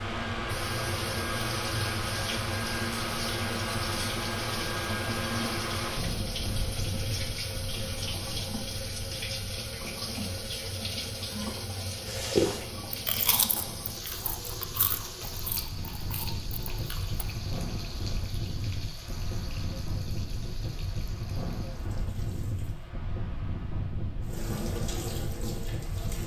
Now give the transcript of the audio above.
(no speech)